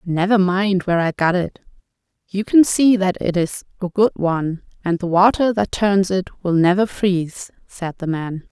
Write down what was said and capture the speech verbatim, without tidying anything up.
Never mind where I got it. You can see that it is a good one, and the water that turns it will never freeze, said the man.